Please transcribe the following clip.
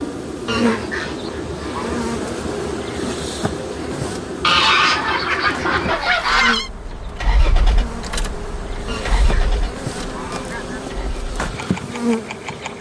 (no speech)